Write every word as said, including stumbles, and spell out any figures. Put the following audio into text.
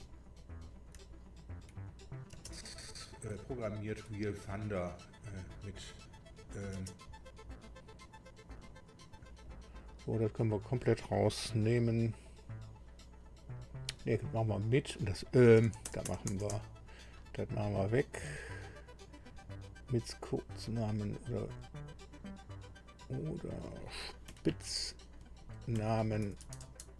äh, programmiert Real Thunder äh, mit. Äh, so, das können wir komplett rausnehmen. Ne, das machen wir mit. Und das ähm, da machen wir. Das machen wir weg. Mit Kurznamen oder oder Spitznamen